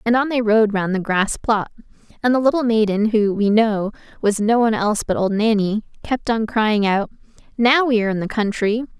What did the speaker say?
and on they rode round the grass plot. And the little maiden, who, we know, was no one else but old Nanny, kept on crying out, "Now we are in the country,